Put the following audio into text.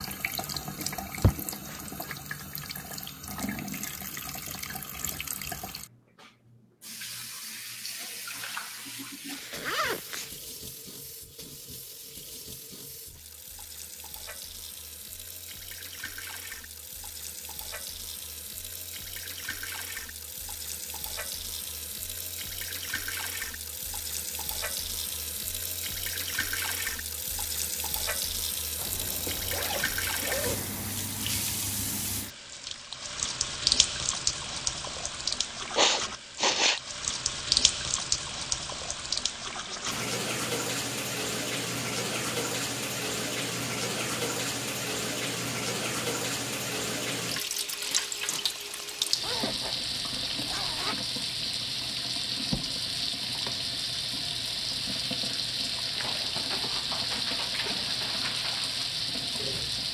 (no speech)